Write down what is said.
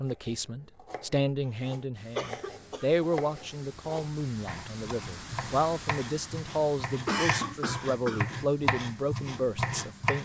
From the casement, standing hand in hand, they were watching the calm moonlight on the river, while from the distant halls the boisterous revelry floated in broken bursts of faint